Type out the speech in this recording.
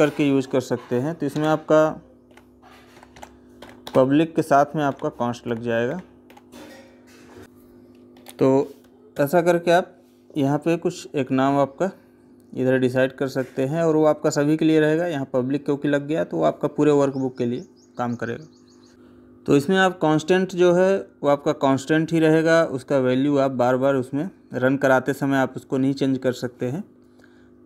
करके यूज़ कर सकते हैं। तो इसमें आपका पब्लिक के साथ में आपका कॉन्स्ट लग जाएगा। तो ऐसा करके आप यहाँ पे कुछ एक नाम आपका इधर डिसाइड कर सकते हैं और वो आपका सभी के लिए रहेगा। यहाँ पब्लिक क्योंकि लग गया तो वो आपका पूरे वर्कबुक के लिए काम करेगा। तो इसमें आप कांस्टेंट जो है वो आपका कांस्टेंट ही रहेगा, उसका वैल्यू आप बार बार उसमें रन कराते समय आप उसको नहीं चेंज कर सकते हैं।